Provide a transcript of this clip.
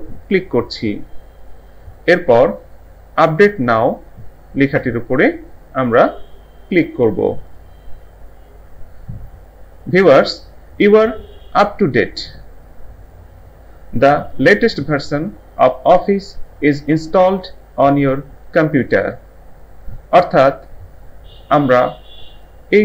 Click করছি। এরপর update নাও লেখাটির উপরে আমরা ক্লিক করব। Viewers, you R up to date. The latest version of Office is installed on your computer. অর্থাৎ আমরা